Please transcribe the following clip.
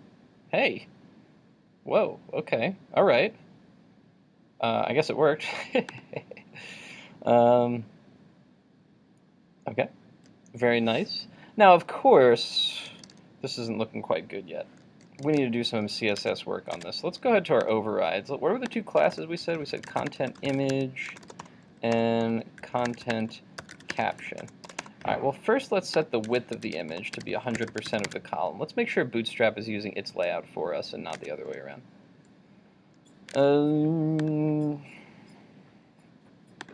Hey. Whoa, okay. Alright. I guess it worked. Okay. Very nice. Now, of course, this isn't looking quite good yet. We need to do some CSS work on this. Let's go ahead to our overrides. What were the two classes we said? We said content image and content caption. Alright, well first let's set the width of the image to be 100% of the column. Let's make sure Bootstrap is using its layout for us and not the other way around.